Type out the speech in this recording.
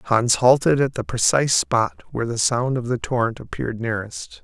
Hans halted at the precise spot where the sound of the torrent appeared nearest.